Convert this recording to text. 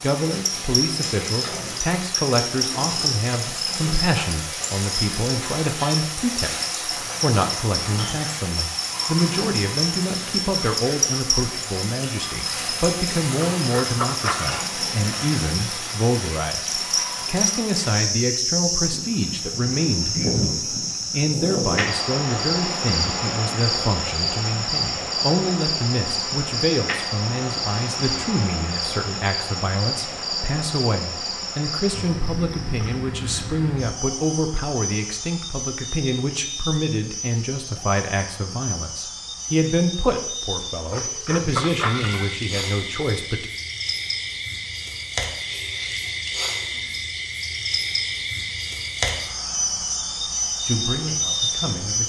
Government, police officials, tax collectors often have compassion on the people and try to find pretexts for not collecting the tax from them. The majority of them do not keep up their old unapproachable majesty, but become more and more democratized and even vulgarized, casting aside the external prestige that remained true, and thereby destroying the very thing it was their function to maintain. Only let the mist which veils from men's eyes the true meaning of certain acts of violence pass away, and the Christian public opinion which is springing up would overpower the extinct public opinion which permitted and justified acts of violence. He had been put, poor fellow, in a position in which he had no choice but to bring about the coming of the